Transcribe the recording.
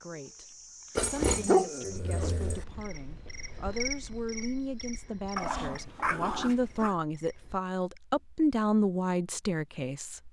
great. Some of the minister's guests were departing. Others were leaning against the banisters, watching the throng as it filed up and down the wide staircase.